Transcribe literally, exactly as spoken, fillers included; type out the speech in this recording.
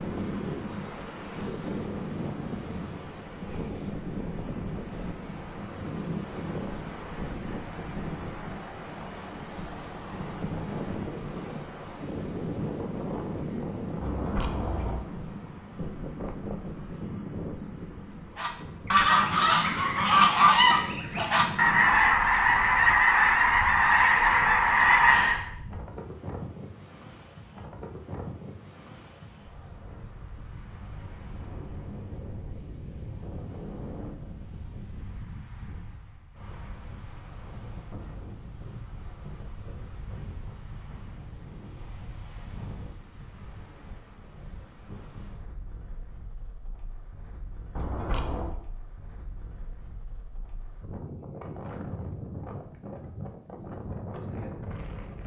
(no speech)